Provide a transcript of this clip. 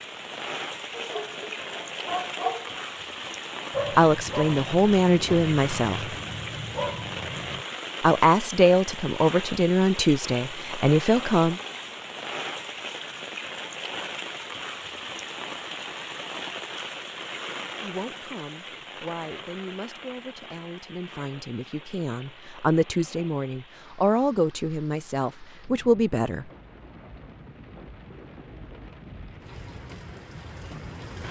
I'll explain the whole matter to him myself. I'll ask Dale to come over to dinner on Tuesday, and if he'll come, he won't come, why, then you must go over to Allington and find him if you can on the Tuesday morning, or I'll go to him myself, which will be better.